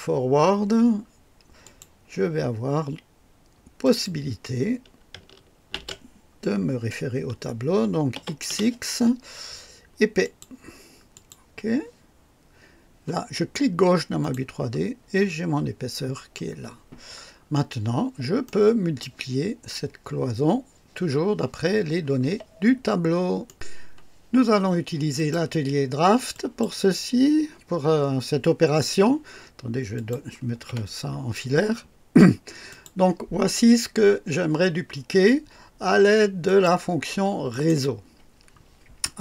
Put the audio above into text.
forward, je vais avoir possibilité de me référer au tableau, donc XX et P. Ok. Là, je clique gauche dans ma vue 3D et j'ai mon épaisseur qui est là. Maintenant, je peux multiplier cette cloison, toujours d'après les données du tableau. Nous allons utiliser l'atelier Draft pour ceci, pour cette opération. Attendez, je vais mettre ça en filaire. Donc, voici ce que j'aimerais dupliquer à l'aide de la fonction réseau.